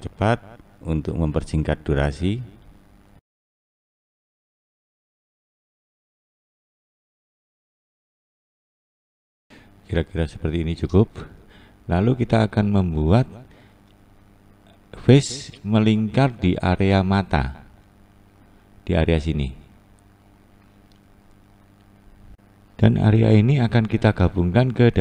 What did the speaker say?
cepat untuk mempersingkat durasi. Kira-kira seperti ini cukup. Lalu kita akan membuat face melingkar di area mata, di area sini. Dan area ini akan kita gabungkan ke